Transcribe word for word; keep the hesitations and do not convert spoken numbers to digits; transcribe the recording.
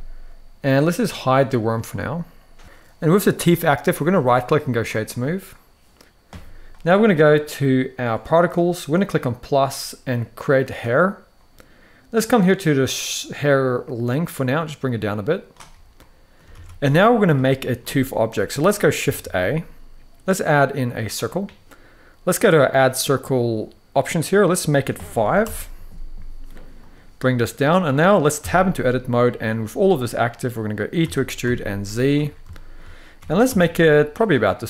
And let's just hide the worm for now. And with the teeth active, we're going to right click and go shade smooth. Now we're going to go to our particles. We're going to click on plus and create a hair. Let's come here to the hair length for now, just bring it down a bit. And now we're going to make a tooth object. So let's go Shift A. Let's add in a circle. Let's go to our add circle options here. Let's make it five. Bring this down. And now let's tab into edit mode. And with all of this active, we're going to go E to extrude and Z. And let's make it probably about this